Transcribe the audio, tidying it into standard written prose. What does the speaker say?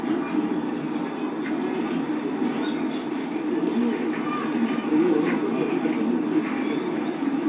(no speech)